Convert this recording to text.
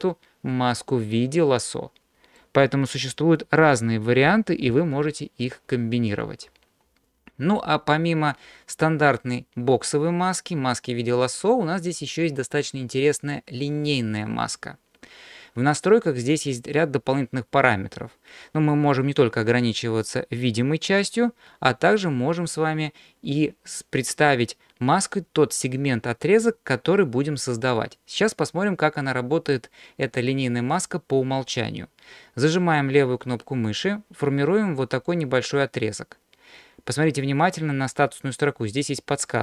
эту маску в виде лассо. Поэтому существуют разные варианты, и вы можете их комбинировать. Ну а помимо стандартной боксовой маски, маски в виде лассо, у нас здесь еще есть достаточно интересная линейная маска. В настройках здесь есть ряд дополнительных параметров. Но мы можем не только ограничиваться видимой частью, а также можем с вами и представить маской тот сегмент-отрезок, который будем создавать. Сейчас посмотрим, как она работает, эта линейная маска по умолчанию. Зажимаем левую кнопку мыши, формируем вот такой небольшой отрезок. Посмотрите внимательно на статусную строку. Здесь есть подсказка.